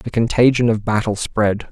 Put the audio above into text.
The contagion of battle spread.